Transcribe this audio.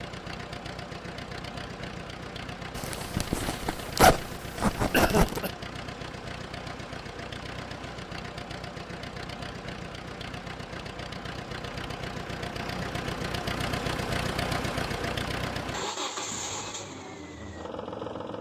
(no speech)